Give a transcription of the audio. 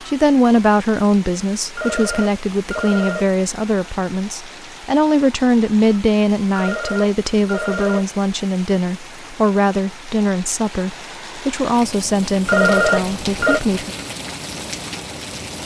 She then went about her own business, which was connected with the cleaning of various other apartments, and only returned at midday and at night to lay the table for Berwin's luncheon and dinner, or rather, dinner and supper, which were also sent in from the hotel, who accompanied her.